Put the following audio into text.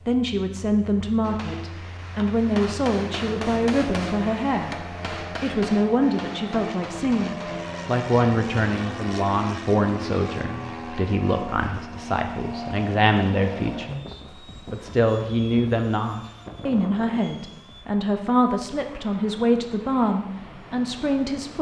Then she would send them to market, and when they were sold she would buy a ribbon for her hair. It was no wonder that she felt like singing. Like one returning from long foreign sojourn, did he look on his disciples and examine their features, but still he knew them not. In her head, and her father slipped on his way to the barn, and sprained his foot.